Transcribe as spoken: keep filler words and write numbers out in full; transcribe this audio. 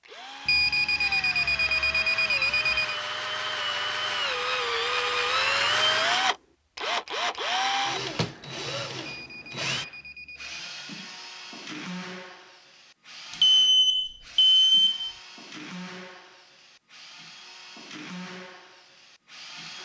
(no speech)